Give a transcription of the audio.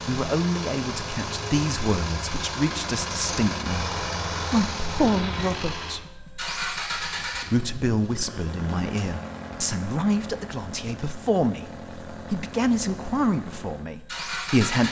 We were only able to catch these words, which reached us distinctly. "My poor Robert." Rouletabille whispered in my ear. "Arrived at the Glantier before me. He began his inquiry before me. He has had